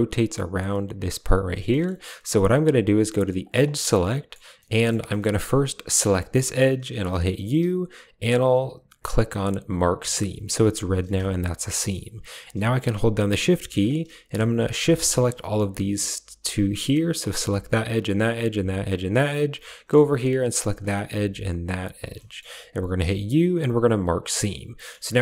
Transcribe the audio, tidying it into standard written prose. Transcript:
rotates around this part right here. So what I'm going to do is go to the edge select, and I'm going to first select this edge, and I'll hit U, and I'll click on mark seam. So it's red now, and that's a seam. Now I can hold down the shift key, and I'm going to shift select all of these to here. So select that edge and that edge and that edge and that edge, go over here and select that edge and that edge. And we're going to hit U, and we're going to mark seam. So now